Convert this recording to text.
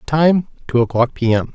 Time, 2 o'clock p.m.